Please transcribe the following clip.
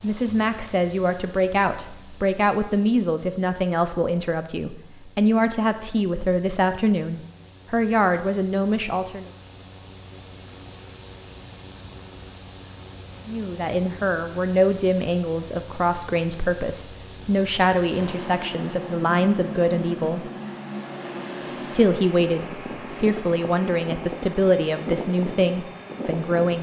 Mrs. Max says you are to break out. Break out with the measles if nothing else will interrupt you. And you are to have tea with her this afternoon. Her yard was a gnomish alternative. Knew that in her were no dim angles of cross-grained purpose, no shadowy intersections of the lines of good and evil. Till he waited, fearfully wondering at the stability of this new thing, and growing.